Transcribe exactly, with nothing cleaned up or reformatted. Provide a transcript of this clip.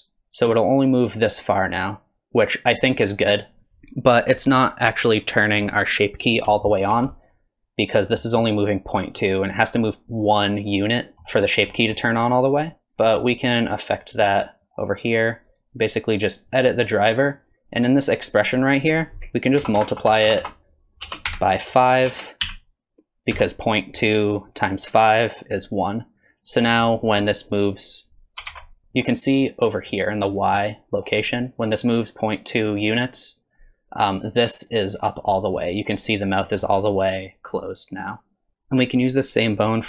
So it'll only move this far now, which I think is good, but it's not actually turning our shape key all the way on because this is only moving zero point two and it has to move one unit for the shape key to turn on all the way. But we can affect that over here, basically just edit the driver. And in this expression right here, we can just multiply it by five because zero point two times five is one. So now when this moves, you can see over here in the Y location, when this moves zero point two units, um, this is up all the way. You can see the mouth is all the way closed now. And we can use the same bone